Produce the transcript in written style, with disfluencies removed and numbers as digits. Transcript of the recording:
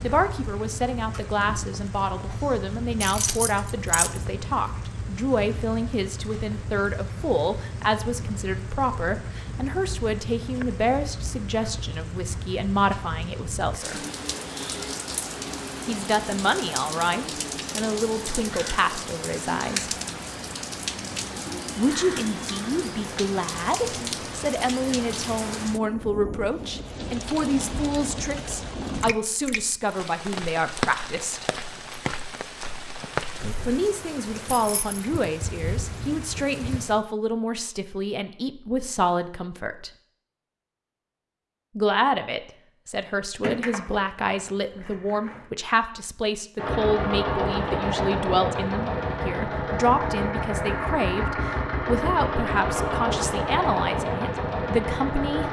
The barkeeper was setting out the glasses and bottle before them, and they now poured out the draught as they talked, Joy filling his to within a third of full, as was considered proper, and Hurstwood taking the barest suggestion of whiskey and modifying it with seltzer. "He's got the money, all right," and a little twinkle passed over his eyes. "Would you indeed be glad?" said Emily in a tone of mournful reproach. "And for these fools' tricks, I will soon discover by whom they are practiced." When these things would fall upon Drouet's ears, he would straighten himself a little more stiffly and eat with solid comfort. "Glad of it," said Hurstwood, his black eyes lit with a warmth which half displaced the cold make-believe that usually dwelt in them here, dropped in because they craved, without perhaps consciously analyzing it, the company